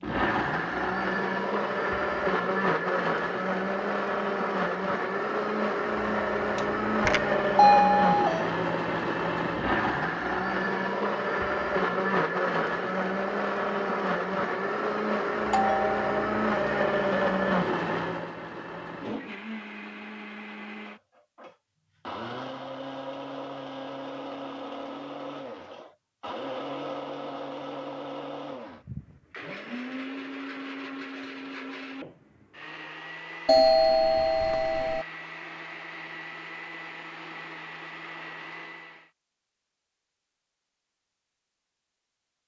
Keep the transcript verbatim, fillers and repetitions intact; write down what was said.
(no speech)